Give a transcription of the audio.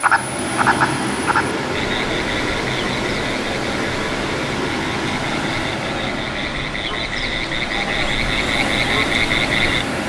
(no speech)